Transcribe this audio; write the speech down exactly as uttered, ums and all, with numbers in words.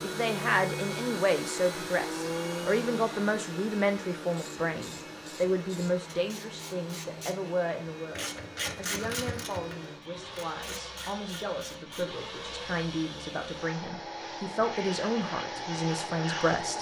if they had in any way so progressed, or even got the most rudimentary form of brain, they would be the most dangerous things that ever were in the world. As the young man followed him with wistful eyes, almost jealous of the privilege which his kind deed was about to bring him, he felt that his own heart was in his friend's breast.